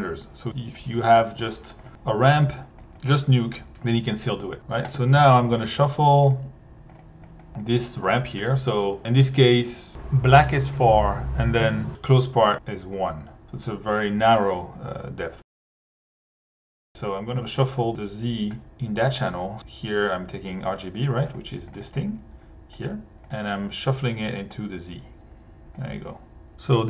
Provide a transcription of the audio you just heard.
So if you have just a ramp, just nuke, then you can still do it, right? So now I'm going to shuffle this ramp here. So in this case, black is 4 and then close part is 1. So it's a very narrow depth. So I'm going to shuffle the Z in that channel. Here I'm taking RGB, right, which is this thing here, and I'm shuffling it into the Z. There you go. So